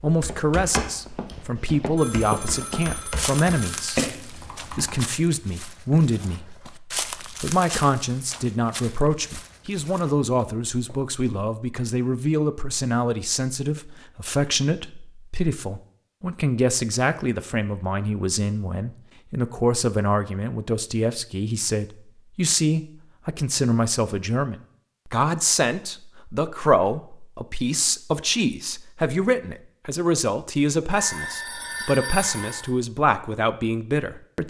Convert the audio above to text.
almost caresses, from people of the opposite camp, from enemies. This confused me, wounded me. But my conscience did not reproach me. He is one of those authors whose books we love because they reveal a personality sensitive, affectionate, pitiful. One can guess exactly the frame of mind he was in when, in the course of an argument with Dostoevsky, he said, "You see, I consider myself a German. God sent the crow a piece of cheese. Have you written it?" As a result, he is a pessimist, but a pessimist who is black without being bitter.